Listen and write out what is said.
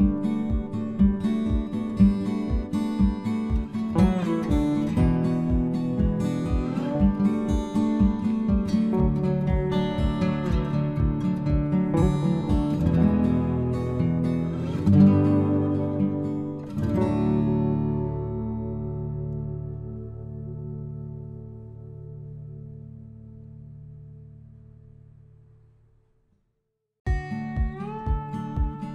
(no speech)